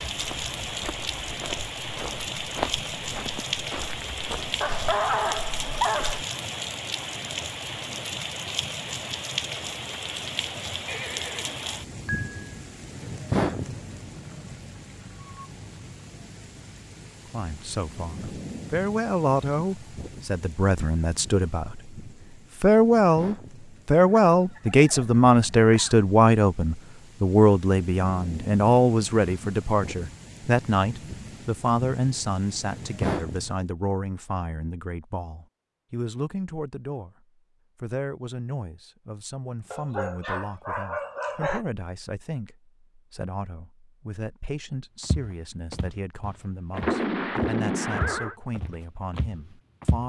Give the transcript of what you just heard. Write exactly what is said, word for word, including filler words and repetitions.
Climbed so far. "Farewell, Otto," said the brethren that stood about. "Farewell, farewell." The gates of the monastery stood wide open. The world lay beyond, and all was ready for departure. That night, the father and son sat together beside the roaring fire in the great ball. He was looking toward the door, for there was a noise of someone fumbling with the lock without. "From Paradise, I think," said Otto, with that patient seriousness that he had caught from the monks, and that sat so quaintly upon him. Far